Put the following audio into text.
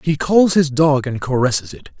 He calls his dog and caresses it.